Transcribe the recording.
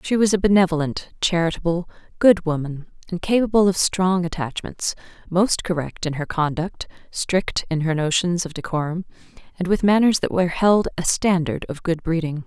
She was a benevolent, charitable, good woman, and capable of strong attachments, most correct in her conduct, strict in her notions of decorum, and with manners that were held a standard of good breeding.